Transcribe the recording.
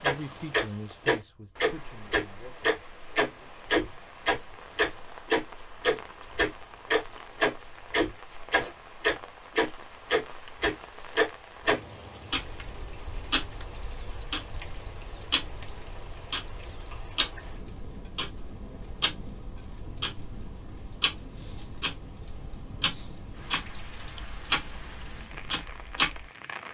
Every feature in his face was twitching and working.